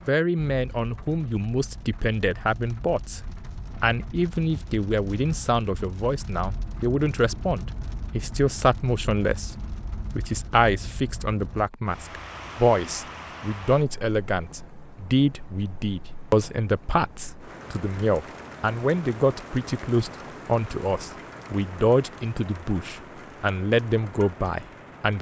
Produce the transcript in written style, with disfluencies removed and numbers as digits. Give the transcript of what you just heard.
very men on whom you most depended have been bought. And even if they were within sound of your voice now, they wouldn't respond. He still sat motionless, with his eyes fixed on the black mask. Boys, we done it elegant. Did we did. Was in the path to the mill, and when they got pretty close onto us, we dodged into the bush and let them go by.